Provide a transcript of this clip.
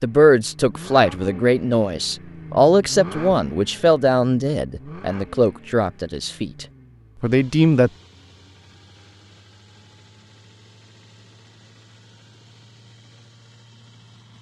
The birds took flight with a great noise, all except one, which fell down dead, and the cloak dropped at his feet. For they deemed that